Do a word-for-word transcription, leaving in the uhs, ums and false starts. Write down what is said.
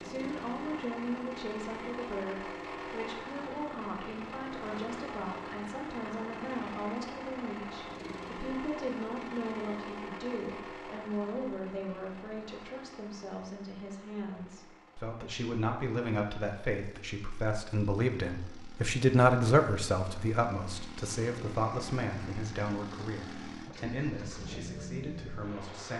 Soon all were joining in the chase after the bird, which flew or hopped in front or just above, and sometimes on the ground almost within reach. The people did not know what he could do, and moreover they were afraid to trust themselves into his hands. Felt that she would not be living up to that faith that she professed and believed in if she did not exert herself to the utmost to save the thoughtless man from his downward career, and in this she succeeded to her most